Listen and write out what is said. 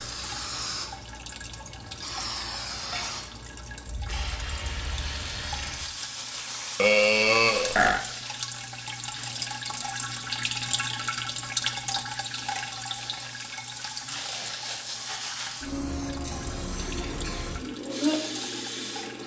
Ini